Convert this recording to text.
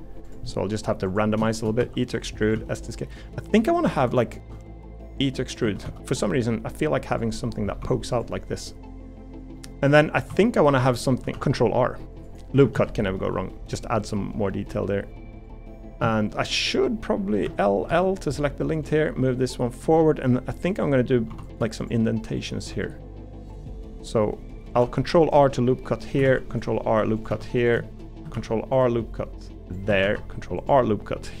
So I'll just have to randomize a little bit. E to extrude, S to scale. I think I want to have like E to extrude. For some reason, I feel like having something that pokes out like this. And then I think I want to have something, Control R. Loop cut can never go wrong. Just add some more detail there. And I should probably LL to select the linked here, move this one forward. And I think I'm going to do like some indentations here. So I'll Control R to loop cut here, Control R loop cut here, Control R loop cut there, Control R loop cut